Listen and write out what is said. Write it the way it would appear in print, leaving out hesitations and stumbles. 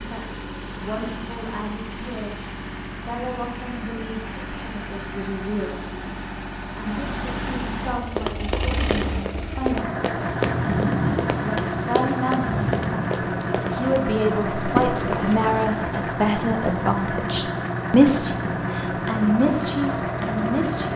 wonderful as a spirit, Bella often believed Pegasus was a real steed, and hoped that he himself might be fortunate enough to find one. When Sky mounted his back, he would be able to fight the Chimera to better advantage. Mischief and mischief and mischief